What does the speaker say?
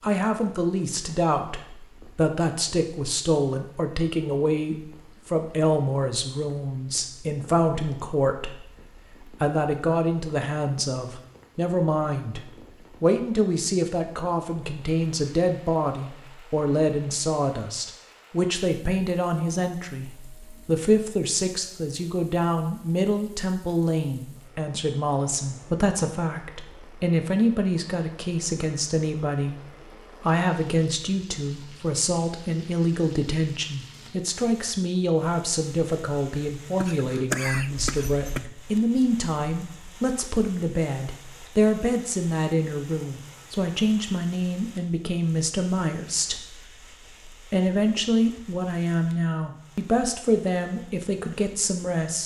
I haven't the least doubt that that stick was stolen or taken away from Elmore's rooms in Fountain Court, and that it got into the hands of... Never mind. Wait until we see if that coffin contains a dead body or lead and sawdust, which they painted on his entry. The 5th or 6th as you go down Middle Temple Lane, answered Mollison. But that's a fact, and if anybody's got a case against anybody, I have against you two for assault and illegal detention. It strikes me you'll have some difficulty in formulating one, Mr. Breton. In the meantime, let's put him to bed. There are beds in that inner room, so I changed my name and became Mr. Myerst, and eventually what I am now. It'd be best for them if they could get some rest.